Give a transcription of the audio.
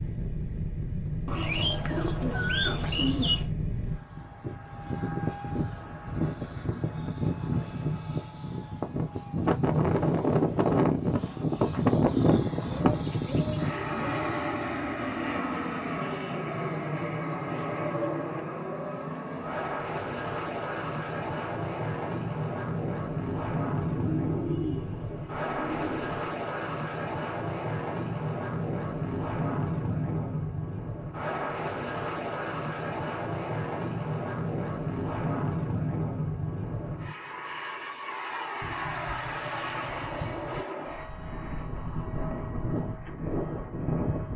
(no speech)